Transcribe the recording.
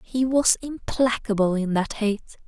He was implacable in that hate.